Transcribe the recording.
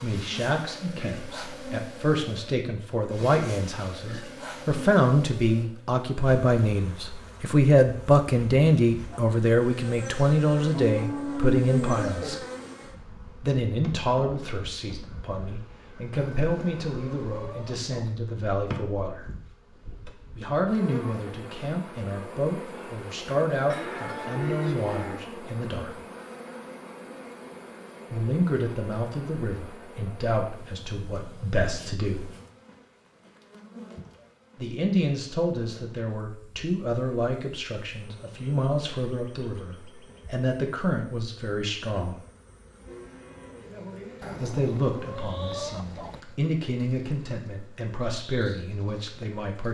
made shacks and camps, at first mistaken for the white man's houses, were found to be occupied by natives. If we had Buck and Dandy over there, we could make $20 a day putting in piles. Then an intolerable thirst seized upon me and compelled me to leave the road and descend into the valley for water. We hardly knew whether to camp in our boat or start out on unknown waters in the dark. We lingered at the mouth of the river in doubt as to what best to do. The Indians told us that there were 2 other like obstructions a few miles further up the river, and that the current was very strong. As they looked upon this scene, indicating a contentment and prosperity in which they might participate,